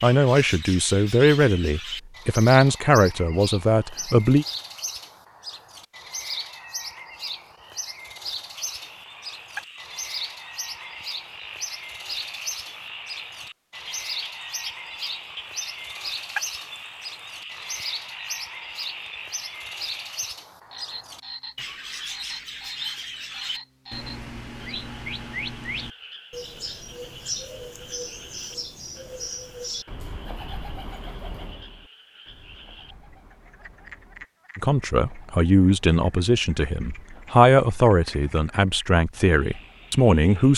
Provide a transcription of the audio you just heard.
I know I should do so very readily, if a man's character was of that oblique. Contra are used in opposition to him, higher authority than abstract theory. This morning, who